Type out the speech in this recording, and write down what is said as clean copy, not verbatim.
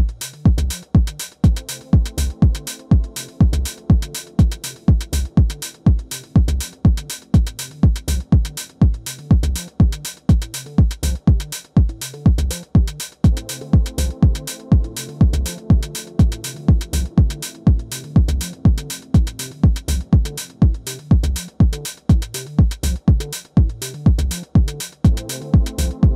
(no speech)